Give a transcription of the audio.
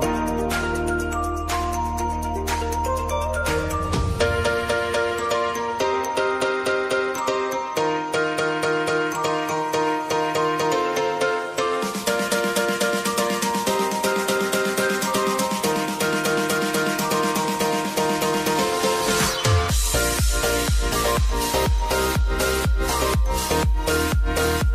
(no speech)